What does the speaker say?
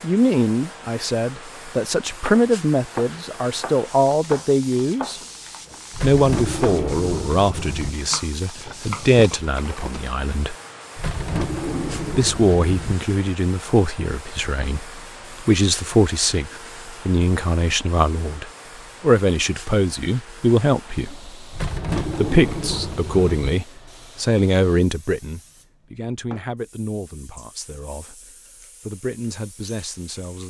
"You mean," I said, "that such primitive methods are still all that they use?" No one before or after Julius Caesar had dared to land upon the island. This war he concluded in the 4th year of his reign, which is the 46th in the incarnation of our Lord. Or if any should oppose you, we will help you. The Picts, accordingly, sailing over into Britain, began to inhabit the northern parts thereof, for the Britons had possessed themselves